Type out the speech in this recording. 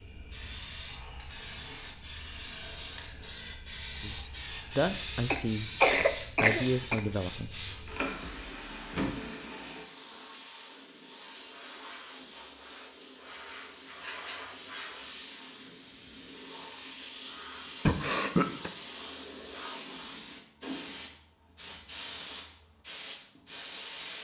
Thus, I see ideas are developing.